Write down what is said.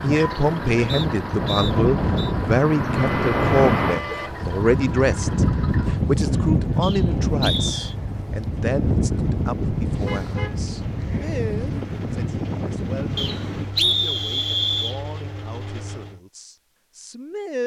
Here Pompey handed the bundle, very Captain Cork already dressed, which is screwed on in a trice, and then it stood up before my eyes. Well, said he as well, your way of drawing out his syllables. Smith!